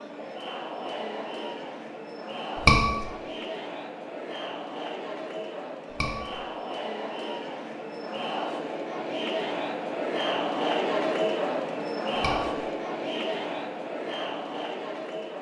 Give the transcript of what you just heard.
(no speech)